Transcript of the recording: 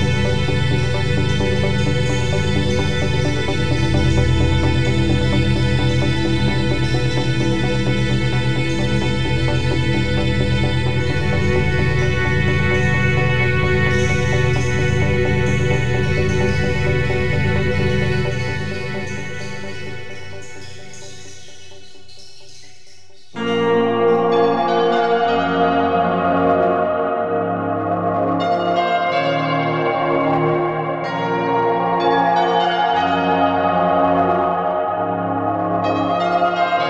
(no speech)